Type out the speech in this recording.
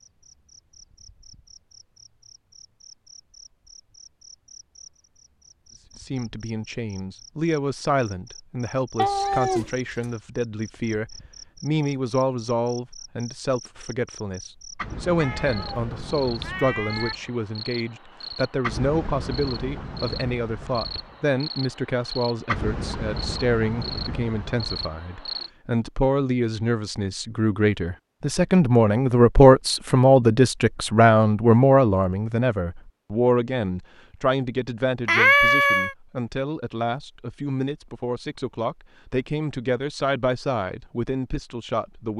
Seemed to be in chains. Leah was silent, in the helpless concentration of deadly fear. Mimi was all resolve and self-forgetfulness, so intent on the soul struggle in which she was engaged that there was no possibility of any other thought. Then Mr. Caswall's efforts at staring became intensified, and poor Leah's nervousness grew greater. The second morning, the reports from all the districts round were more alarming than ever. War again, trying to get advantage of position, until, at last, a few minutes before 6 o'clock, they came together side by side, within pistol shot, the